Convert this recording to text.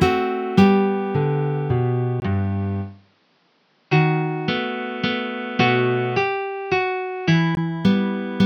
(no speech)